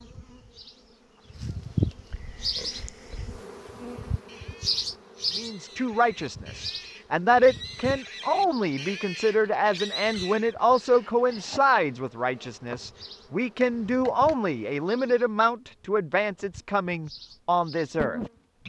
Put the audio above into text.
Means to righteousness, and that it can only be considered as an end when it also coincides with righteousness. We can do only a limited amount to advance its coming on this earth.